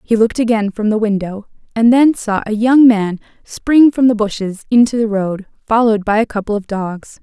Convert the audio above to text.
He looked again from the window, and then saw a young man spring from the bushes into the road, followed by a couple of dogs.